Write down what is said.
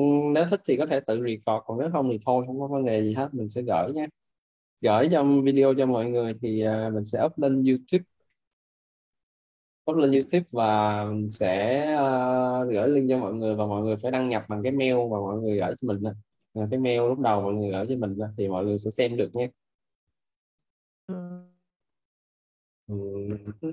Nếu thích thì có thể tự record, còn nếu không thì thôi, không có vấn đề gì hết, mình sẽ gửi nha. Gửi trong video cho mọi người thì mình sẽ up lên YouTube. Và mình sẽ gửi link cho mọi người, và mọi người phải đăng nhập bằng cái mail mà mọi người gửi cho mình. Cái mail lúc đầu mọi người gửi cho mình thì mọi người sẽ xem được nha.